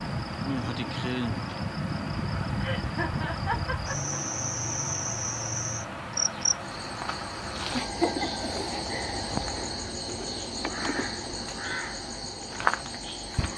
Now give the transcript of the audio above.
Hat die Grillen.